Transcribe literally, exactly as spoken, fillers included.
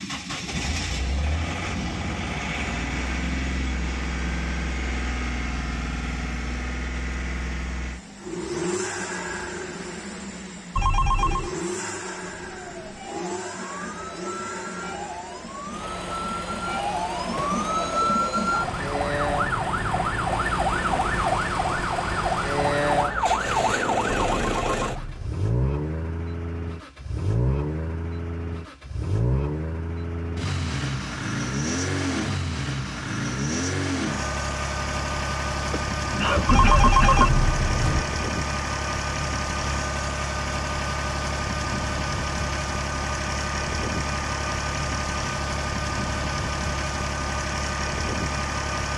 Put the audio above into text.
(no speech)